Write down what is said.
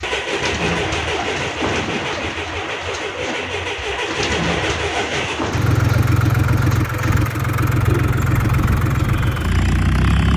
(no speech)